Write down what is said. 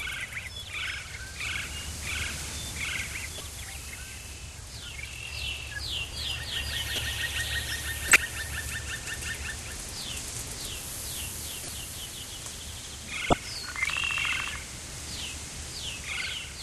(no speech)